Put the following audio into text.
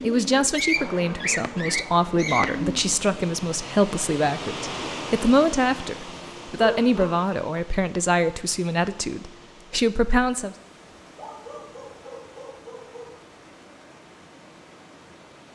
It was just when she proclaimed herself most awfully modern that she struck him as most helplessly backwards. Yet the moment after, without any bravado or apparent desire to assume an attitude, she would propound some